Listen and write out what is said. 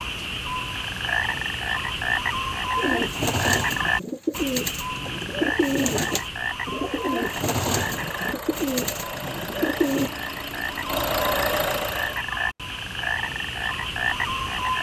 (no speech)